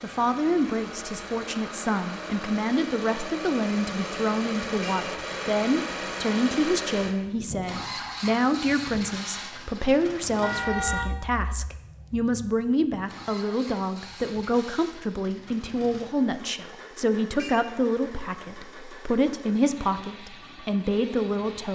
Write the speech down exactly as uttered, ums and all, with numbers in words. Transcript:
The father embraced his fortunate son, and commanded the rest of the linen to be thrown into the water. Then, turning to his children, he said, "Now, dear princes, prepare yourselves for the second task. You must bring me back a little dog that will go comfortably into a walnut shell." So he took up the little packet, put it in his pocket, and bade the little toad